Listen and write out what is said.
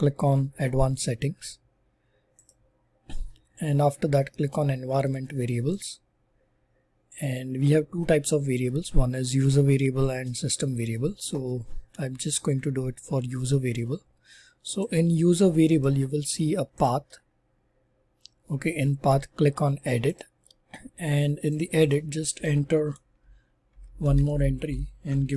click on Advanced Settings, and after that click on Environment Variables. And we have two types of variables, one is user variable and system variable. So I'm just going to do it for user variable. So in user variable you will see a path. Okay, in path click on Edit, and in the edit just enter one more entry and give